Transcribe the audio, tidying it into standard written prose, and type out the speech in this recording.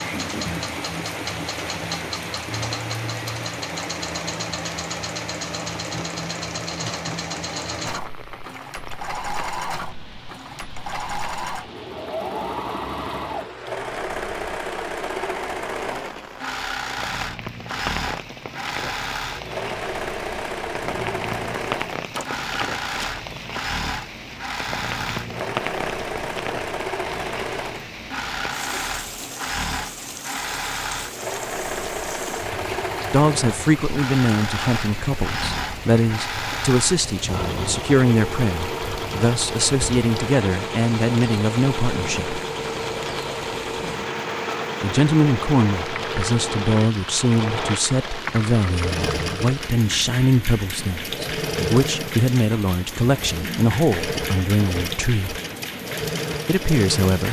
Dogs have frequently been known to hunt in couples, that is, to assist each other in securing their prey, thus associating together and admitting of no partnership. A gentleman in Cornwall possessed a dog which seemed to set a value on white and shining pebble stones, of which he had made a large collection in a hole under an old tree. It appears, however,